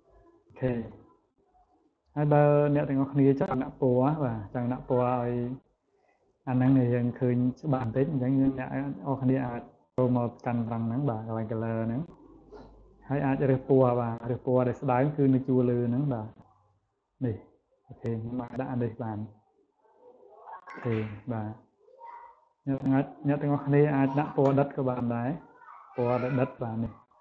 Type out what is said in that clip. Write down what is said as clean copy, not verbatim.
Ok. Hai ba nè thì ngọc nia chắc nạp bùa và chẳng nạp bùa rồi anh đang này hiện khơi bản tết giống như nè ngọc nia một cành vàng nắng bà gọi cái lờ nữa hãy ăn cho được bùa để đánh cứ nó chua lư nữa bà này ok mà đã đây bàn thì bà nhớ tiếng ngọc nia ăn nạp bùa đất các bạn đấy bùa đất bà này